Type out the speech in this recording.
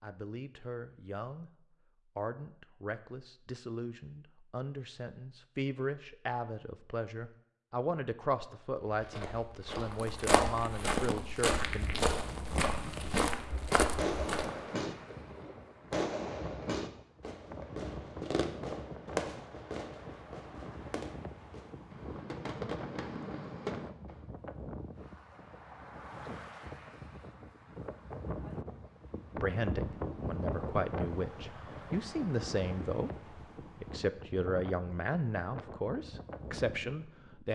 I believed her young, ardent, reckless, disillusioned, under sentence, feverish, avid of pleasure. I wanted to cross the footlights and help the slim-waisted Armand in the frilled shirt. Comprehending, one never quite knew which. You seem the same, though. Except you're a young man now, of course. Exception.